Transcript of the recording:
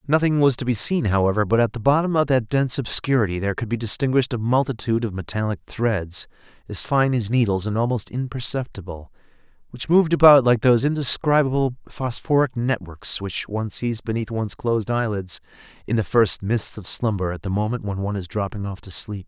Nothing was to be seen, however, but at the bottom of that dense obscurity there could be distinguished a multitude of metallic threads, as fine as needles and almost imperceptible, which moved about like those indescribable phosphoric networks which one sees beneath one's closed eyelids in the first mists of slumber at the moment when one is dropping off to sleep.